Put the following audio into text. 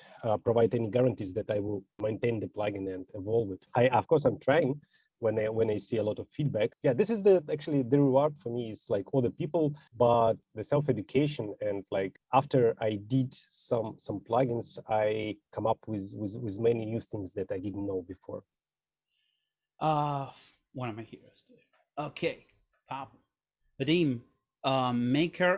provide any guarantees that I will maintain the plugin and evolve it. Of course, I'm trying when I see a lot of feedback. Yeah, this is actually the reward for me is like other people, but the self-education, and like after I did some plugins, I come up with many new things that I didn't know before. One of my heroes. Okay, Pablo. Vadim, Maker